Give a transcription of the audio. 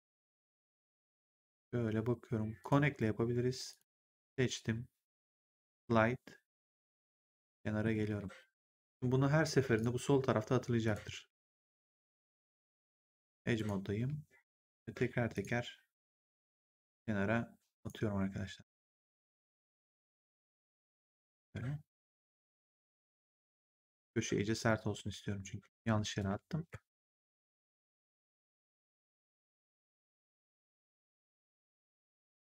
Böyle bakıyorum. Connect'le yapabiliriz. Seçtim. Slide. Kenara geliyorum. Bunu her seferinde bu sol tarafta hatırlayacaktır. Edge moddayım. Ve teker teker kenara atıyorum arkadaşlar. Böyle. Köşe iyice sert olsun istiyorum çünkü. Yanlış yere attım.